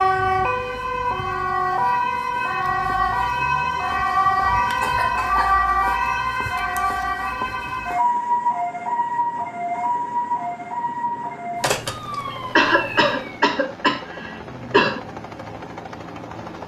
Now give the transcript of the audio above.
(no speech)